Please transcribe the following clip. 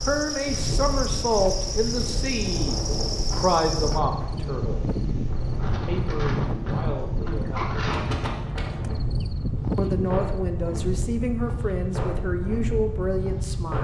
"Turn a somersault in the sea," cried the Mock Turtle, capering wildly about the north windows, receiving her friends with her usual brilliant smile.